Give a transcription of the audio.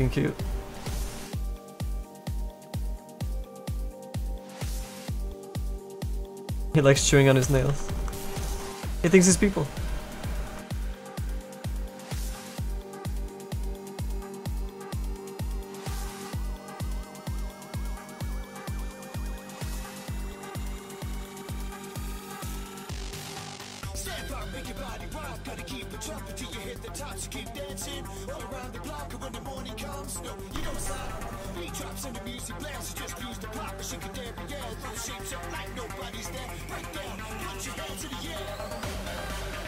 cute. He likes chewing on his nails. He thinks he's people. Shapes up like nobody's there. Right down, put your hands in the air.